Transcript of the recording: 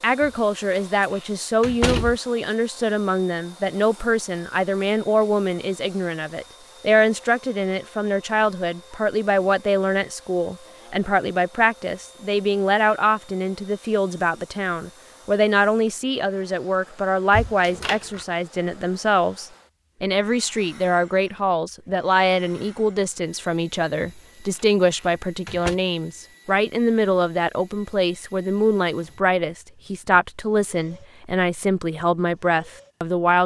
Agriculture is that which is so universally understood among them that no person, either man or woman, is ignorant of it. They are instructed in it from their childhood, partly by what they learn at school, and partly by practice, they being let out often into the fields about the town, where they not only see others at work, but are likewise exercised in it themselves. In every street there are great halls that lie at an equal distance from each other, distinguished by particular names. Right in the middle of that open place where the moonlight was brightest, he stopped to listen, and I simply held my breath. Of the wild